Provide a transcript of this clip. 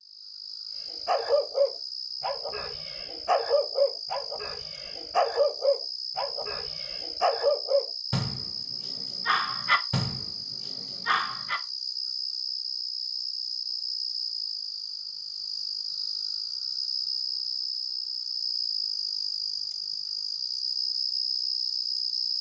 (no speech)